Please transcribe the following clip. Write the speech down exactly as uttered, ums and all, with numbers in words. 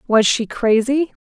Was she crazy?